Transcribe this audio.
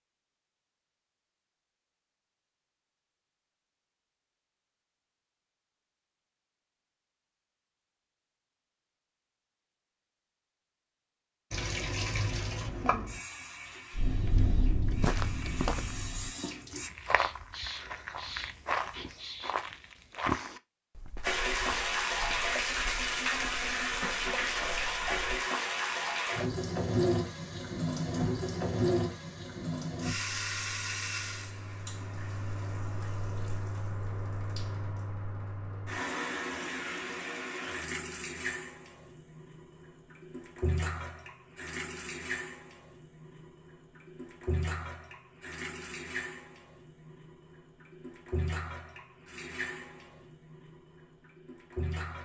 (no speech)